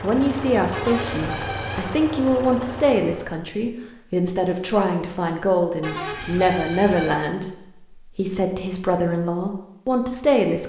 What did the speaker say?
When you see our station, I think you will want to stay in this country instead of trying to find gold in Never Never Land, he said to his brother-in-law. Want to stay in this